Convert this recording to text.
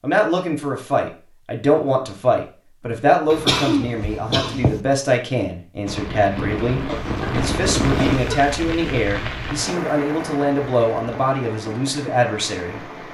I'm not looking for a fight. I don't want to fight. But if that loafer comes near me, I'll have to do the best I can, answered Tad bravely. His fists were beating a tattoo in the air. He seemed unable to land a blow on the body of his elusive adversary.